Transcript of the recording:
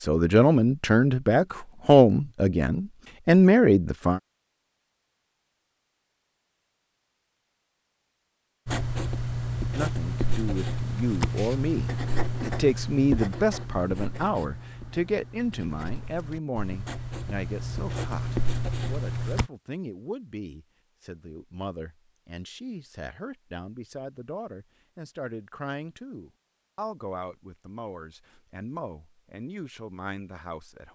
So the gentleman turned back home again and married the farmer. Nothing to do with you or me. It takes me the best part of an hour to get into mine every morning, and I get so hot. What a dreadful thing it would be, said the mother, and she sat her down beside the daughter and started crying too. I'll go out with the mowers and mow, and you shall mind the house at home.